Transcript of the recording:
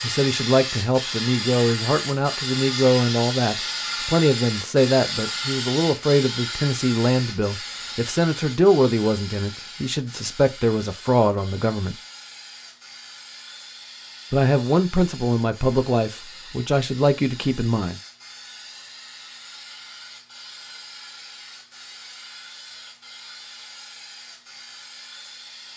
He said he should like to help the Negro. His heart went out to the Negro and all that. Plenty of them say that, but he was a little afraid of the Tennessee Land Bill. If Senator Dilworthy wasn't in it, he should suspect there was a fraud on the government. But I have one principle in my public life, which I should like you to keep in mind.